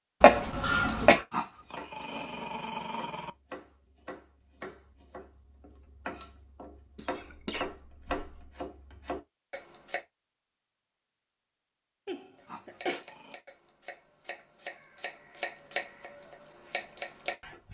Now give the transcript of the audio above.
(no speech)